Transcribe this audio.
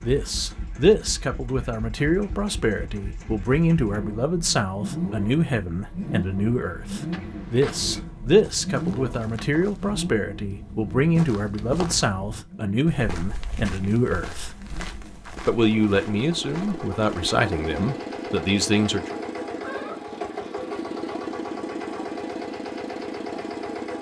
This, coupled with our material prosperity, will bring into our beloved South a new heaven and a new earth. This, coupled with our material prosperity, will bring into our beloved South a new heaven and a new earth. But will you let me assume, without reciting them, that these things are true?